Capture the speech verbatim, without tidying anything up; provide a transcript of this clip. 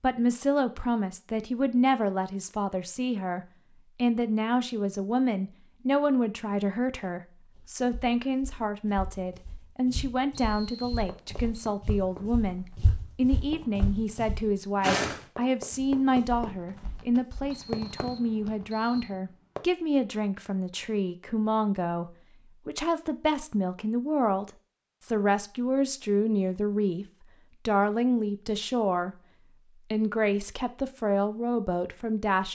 But Mosilo promised that he would never let his father see her, and that now she was a woman no one would try to hurt her. So Thakin's heart melted, and she went down to the lake to consult the old woman. In the evening he said to his wife, "I have seen my daughter in the place where you told me you had drowned her. Give me a drink from the tree Kumango, which has the best milk in the world." The rescuers drew near the reef, Darling leaped ashore, and Grace kept the frail rowboat from dashing